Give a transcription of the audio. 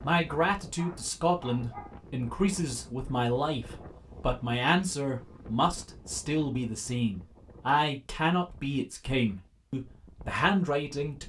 My gratitude to Scotland increases with my life, but my answer must still be the same. I cannot be its king. The handwriting